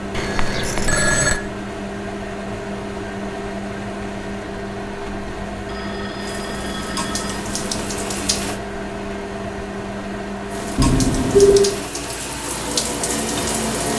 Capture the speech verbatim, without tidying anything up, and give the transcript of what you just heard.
(no speech)